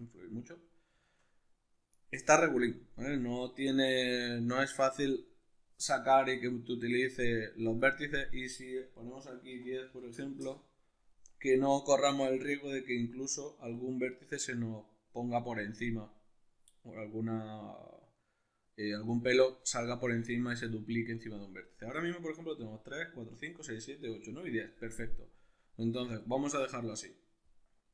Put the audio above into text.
mucho. Está regulín, ¿vale? No es fácil sacar y que tú utilices los vértices, y si ponemos aquí 10, por ejemplo, que no corramos el riesgo de que incluso algún vértice se nos ponga por encima, o algún pelo salga por encima y se duplique encima de un vértice. Ahora mismo, por ejemplo, tenemos 3, 4, 5, 6, 7, 8, 9 y 10. Perfecto. Entonces, vamos a dejarlo así.